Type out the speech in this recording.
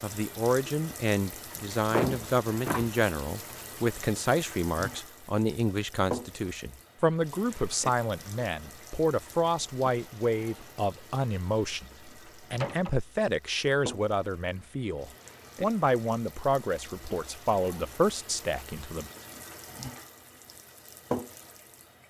of the origin and design of government in general, with concise remarks on the English Constitution. From the group of silent men poured a frost-white wave of unemotion. An empathetic shares what other men feel. One by one, the progress reports followed the first stack into the